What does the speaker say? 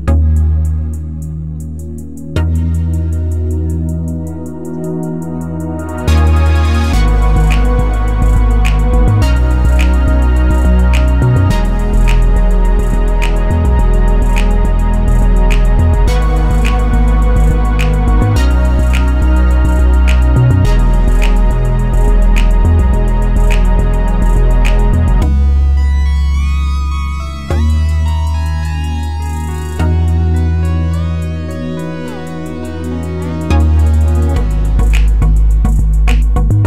(no speech)